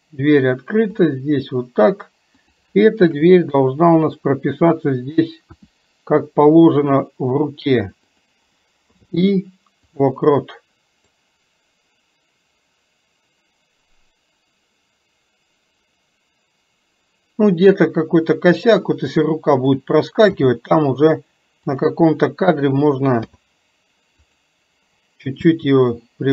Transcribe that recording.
дверь открыта, здесь вот так. И эта дверь должна у нас прописаться здесь, как положено, в руке. И локрот. Ну, где-то какой-то косяк, вот если рука будет проскакивать, там уже на каком-то кадре можно чуть-чуть его